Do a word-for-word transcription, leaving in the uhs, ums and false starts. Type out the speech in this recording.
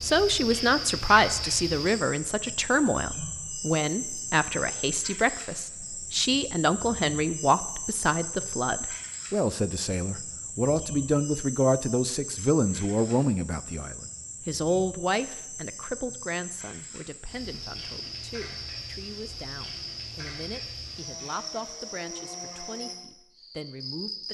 So she was not surprised to see the river in such a turmoil when, after a hasty breakfast, she and Uncle Henry walked beside the flood. "Well," said the sailor, "what ought to be done with regard to those six villains who are roaming about the island?" His old wife and a crippled grandson were dependent on Toby, too. The tree was down. In a minute, he had lopped off the branches for twenty feet, then removed the